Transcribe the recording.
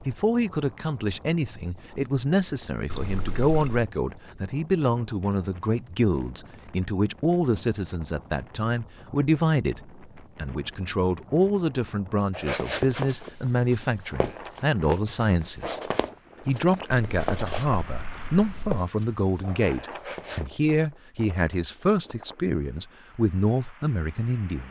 Before he could accomplish anything, it was necessary for him to go on record that he belonged to one of the great guilds into which all the citizens at that time were divided, and which controlled all the different branches of business and manufacturing, and all the sciences. He dropped anchor at a harbor not far from the Golden Gate, and here he had his first experience with North American Indians.